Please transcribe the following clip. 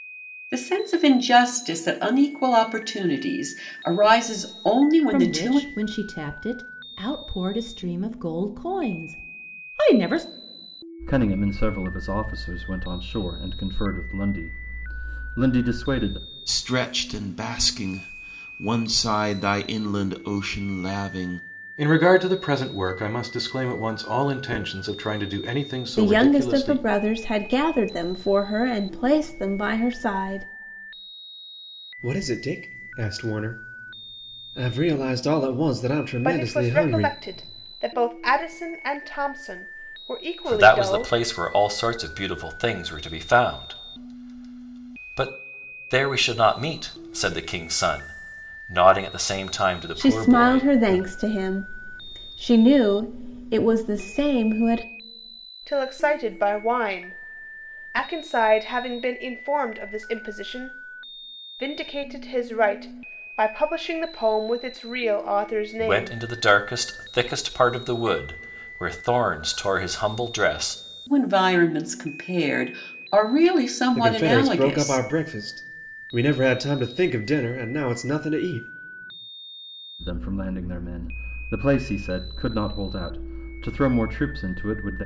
The sense of injustice at unequal opportunities arises only when when she tapped it, out poured a stream of gold coins. I never... Cunningham and several of his officers went on shore and conferred with Lundy. Lundy dissuaded them. Stretched and basking, one side thy inland ocean laving. In regard to the present work, I must disclaim at once all intentions of trying to do anything so ridiculously... The youngest of the brothers had gathered them for her and placed them by her side. What is it, Dick? Asked Warner. I've realized all at once that I'm tremendously hungry. But it was recollected that both Addison and Thompson were equally dull. For that was the place where all sorts of beautiful things were to be found. But there we should not meet, said the king's son, nodding at the same time to the poor boy. She smiled her thanks to him. She knew it was the same who had... Till excited by wine. Akenside, having been informed of this imposition, vindicated his right by publishing the poem with its real author's name. Went into the darkest, thickest part of the wood, where thorns tore his humble dress. Environments compared are really somewhat analogous. The Confederates broke up our breakfast. We never had time to think of dinner, and now it's nothing to eat. Them from landing their men. The place, he said, could not hold out. To throw more troops into it would